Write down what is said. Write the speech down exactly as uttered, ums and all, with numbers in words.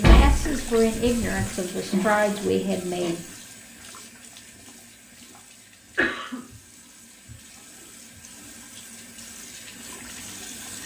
Masses were in ignorance of the strides we had made.